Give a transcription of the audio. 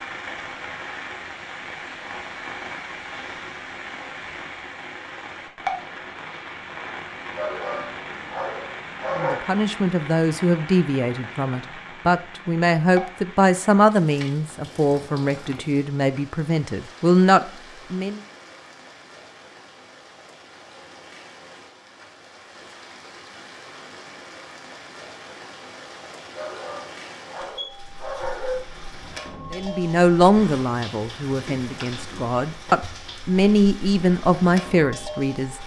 Punishment of those who have deviated from it, but we may hope that by some other means a fall from rectitude may be prevented. Will not men... then be no longer liable to offend against God? But many even of my fairest readers